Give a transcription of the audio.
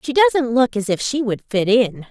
She doesn't look as if she would fit in.